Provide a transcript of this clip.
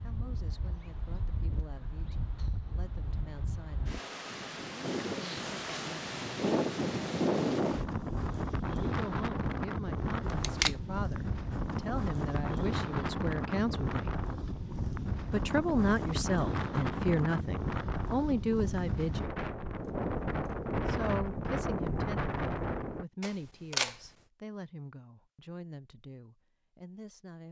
How Moses, when he had brought the people out of Egypt, led them to Mount Sinai. When you go home, give my compliments to your father. Tell him that I wish he would square accounts with me. But trouble not yourself, and fear nothing. Only do as I bid you. So, kissing him tenderly, with many tears, they let him go, joined them to do, and this not